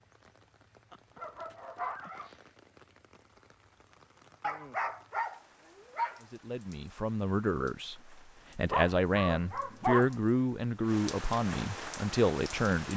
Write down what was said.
As it led me from the murderers, and as I ran, fear grew and grew upon me until it turned